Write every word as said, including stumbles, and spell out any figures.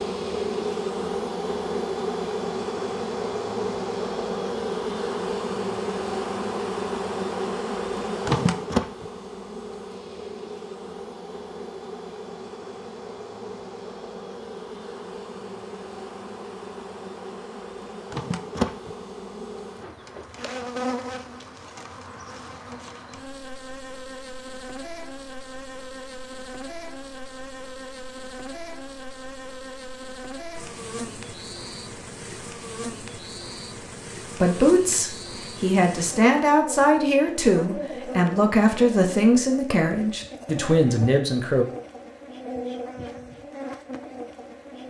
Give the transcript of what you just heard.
But Boots, he had to stand outside here too and look after the things in the carriage. The twins, Nibs and Curb.